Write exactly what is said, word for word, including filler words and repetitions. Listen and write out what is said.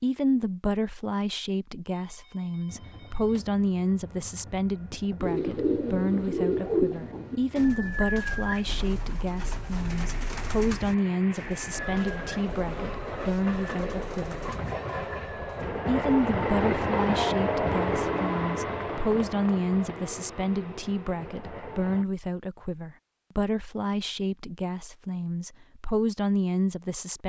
Even the butterfly-shaped gas flames posed on the ends of the suspended T-bracket burned without a quiver. Even the butterfly-shaped gas flames posed on the ends of the suspended T-bracket burned without a quiver. Even the butterfly-shaped gas flames posed on the ends of the suspended T-bracket burned without a quiver. Butterfly-shaped gas flames posed on the ends of the suspended